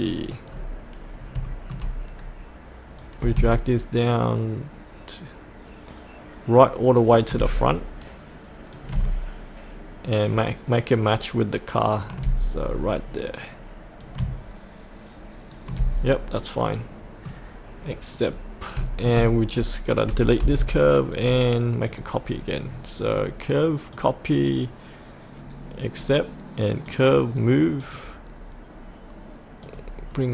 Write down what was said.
We drag this down right all the way to the front and make it match with the car. So right there. Yep, that's fine. Except, and we just gotta delete this curve and make a copy again. So curve, copy, accept, and curve, move.